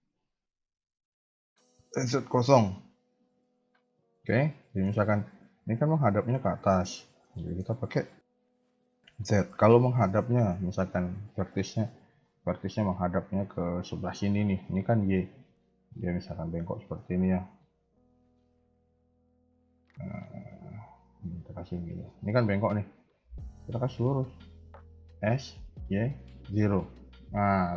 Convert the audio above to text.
Z kosong. Oke, jadi misalkan ini kan menghadapnya ke atas, jadi kita pakai Z. Kalau menghadapnya, misalkan vertisnya menghadapnya ke sebelah sini nih, ini kan Y, dia misalkan bengkok seperti ini ya. Kita kasih gini, ini kan bengkok nih, kita kasih lurus, S, Y, 0. Nah,